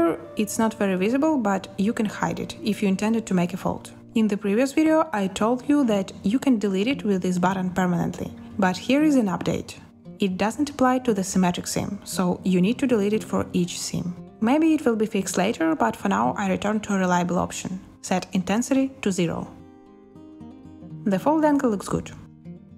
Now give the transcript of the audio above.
It's not very visible, but you can hide it if you intended to make a fault. In the previous video I told you that you can delete it with this button permanently, but here is an update. It doesn't apply to the symmetric seam, so you need to delete it for each seam. Maybe it will be fixed later, but for now I return to a reliable option. Set intensity to 0. The fold angle looks good.